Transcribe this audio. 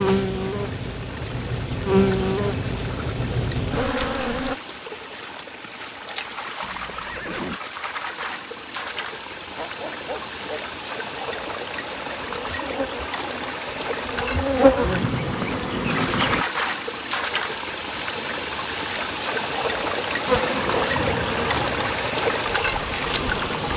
(no speech)